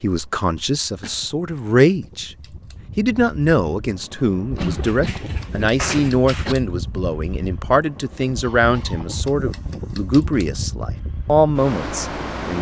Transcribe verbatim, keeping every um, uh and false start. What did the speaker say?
He was conscious of a sort of rage. He did not know against whom it was directed. An icy north wind was blowing and imparted to things around him a sort of lugubrious life. All moments